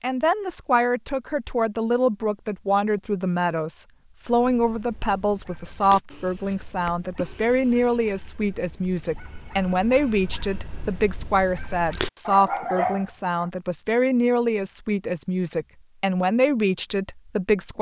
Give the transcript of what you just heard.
And then the Squire took her toward the little brook that wandered through the meadows, flowing over the pebbles with a soft gurgling sound that was very nearly as sweet as music. And when they reached it, the big Squire said, "Soft gurgling sound that was very nearly as sweet as music." And when they reached it, the big Squire